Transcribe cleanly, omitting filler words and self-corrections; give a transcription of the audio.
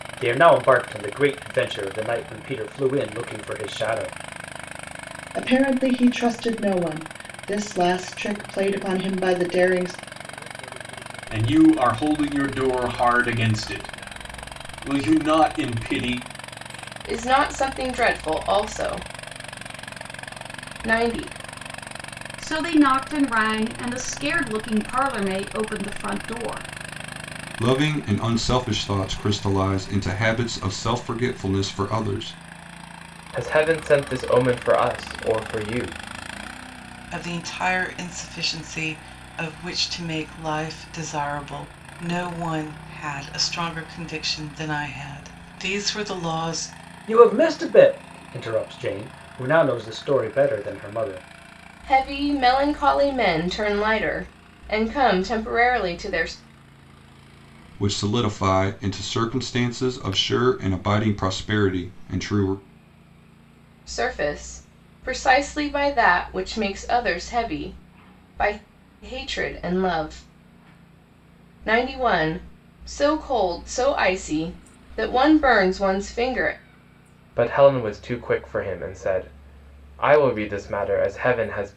They are now embarked on the great adventure of the night when Peter flew in looking for his shadow. Apparently he trusted no one. This last trick played upon him by the darings. And you are holding your door hard against it. Will you not, in pity? Is not something dreadful also? 90. So they knocked and rang, and a scared-looking parlour-maid opened the front door. Loving and unselfish thoughts crystallize into habits of self-forgetfulness for others. Has heaven sent this omen for us, or for you? Of the entire insufficiency of which to make life desirable, no one had a stronger conviction than I had. These were the laws. You have missed a bit, interrupts Jane, who now knows the story better than her mother. Heavy, melancholy men turn lighter, and come temporarily to their which solidify into circumstances of sure and abiding prosperity and true surface, precisely by that which makes others heavy, by hatred and love. 91. So cold, so icy, that one burns one's finger. But Helen was too quick for him and said, I will read this matter as heaven has